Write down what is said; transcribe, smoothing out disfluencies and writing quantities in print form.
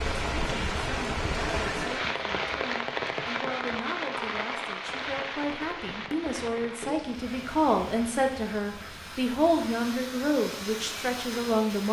Quite happy. Venus ordered Psyche to be called and said to her, "Behold yonder grove which stretches along the